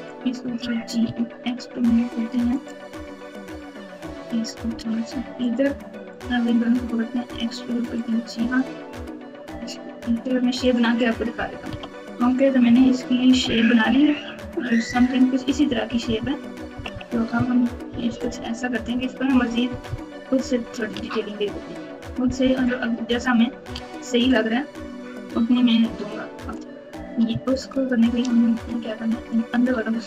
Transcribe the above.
इसको जी एक्स पे मूव करते हैं, इसको थोड़ा सा इधर दोनों को करते हैं एक्स पे करते हैं जी हाँ। इधर मैं शेप बना के आपको दिखा देता हूँ। ओके तो मैंने इसकी शेप बना ली है, समथिंग कुछ इसी तरह की शेप है। तो अब हम इसको ऐसा करते हैं कि इस पर हम मज़ीद खुद से थोड़ी डिटेलिंग दे देते हैं, खुद से जैसा हमें सही लग रहा है उतनी मैं दूंगा। ये उसको करने के लिए हम क्या करना है, अंदर वाला